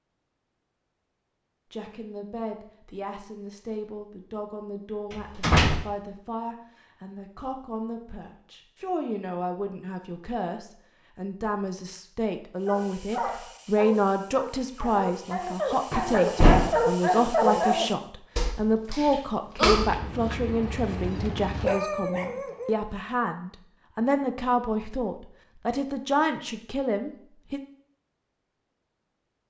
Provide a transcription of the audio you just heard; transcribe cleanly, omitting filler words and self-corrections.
Jack in the bed, the ass in the stable, the dog on the door mat, the cat by the fire, and the cock on the perch. Sure you know I wouldn't have your curse, and Damer's estate along with it." Reynard dropped his prize like a hot potato, and was off like a shot, and the poor cock came back fluttering and trembling to Jack and his comrade, the upper hand. And then the cowboy thought that if the giant should kill him,